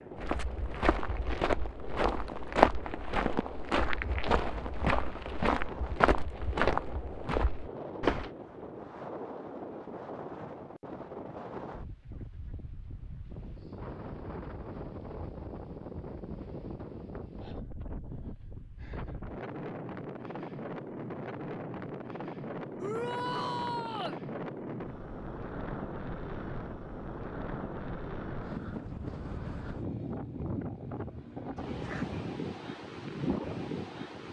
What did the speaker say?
(no speech)